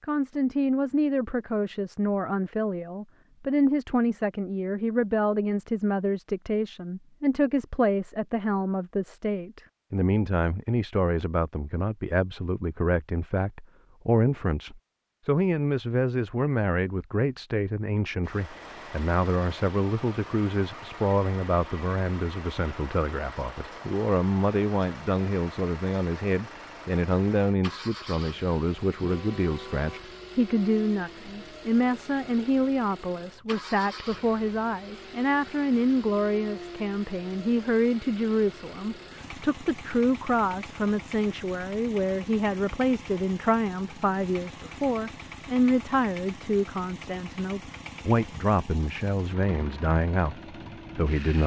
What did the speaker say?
Constantine was neither precocious nor unfilial, but in his 22nd year he rebelled against his mother's dictation, and took his place at the helm of the state. In the meantime, any stories about them cannot be absolutely correct in fact or inference. So he and Miss Vezes were married with great state and ancientry, and now there are several little de Cruzes sprawling about the verandas of the Central Telegraph Office. He wore a muddy white dunghill sort of thing on his head, then it hung down in slips on his shoulders, which were a good deal scratched. He could do nothing. Emesa and Heliopolis were sacked before his eyes, and after an inglorious campaign he hurried to Jerusalem, took the true cross from its sanctuary, where he had replaced it in triumph 5 years before, and retired to Constantinople. White drop in Michel's veins dying out, though he did not